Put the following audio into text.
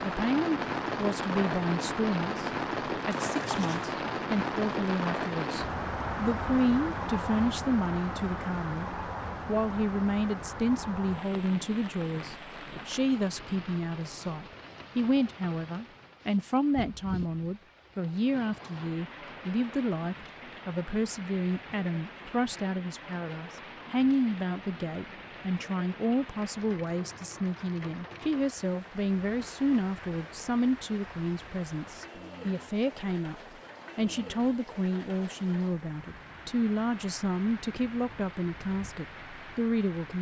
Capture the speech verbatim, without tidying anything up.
The payment was to be by installments at six months and quarterly afterwards. The Queen to furnish the money to the Cardinal, while he remained ostensibly holding to the drawers, she thus keeping out of sight. He went, however, and from that time onward, for year after year, lived the life of a persevering Adam thrust out of his paradise, hanging about the gate and trying all possible ways to sneak in again, she herself being very soon afterwards summoned to the Queen's presence. The affair came up, and she told the Queen all she knew about it. Too large a sum to keep locked up in a casket, the reader will